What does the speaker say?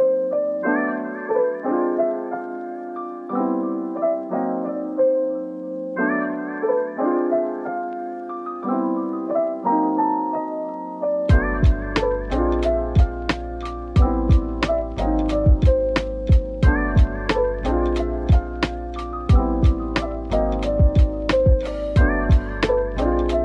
(no speech)